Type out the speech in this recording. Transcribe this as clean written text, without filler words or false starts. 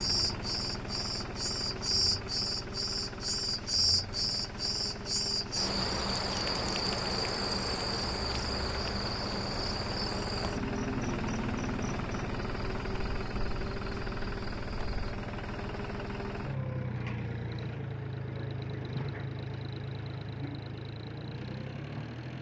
(no speech)